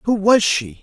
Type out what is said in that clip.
Who was she?